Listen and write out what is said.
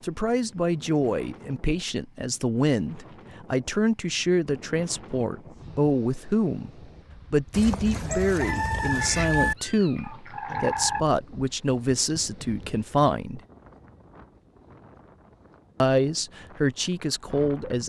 Surprised by joy, impatient as the wind, I turned to share the transport, oh, with whom? But deep buried in the silent tomb, that spot which no vicissitude can find. Eyes, her cheek as cold as